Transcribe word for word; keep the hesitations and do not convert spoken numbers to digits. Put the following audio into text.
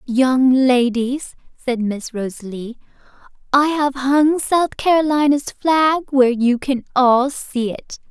"Young ladies," said Miss Rosalie, "I have hung South Carolina's flag where you can all see it.